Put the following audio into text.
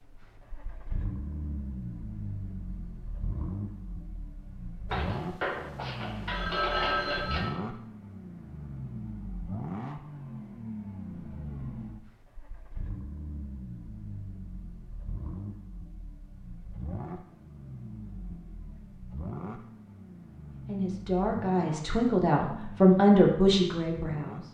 And his dark eyes twinkled out from under bushy gray brows.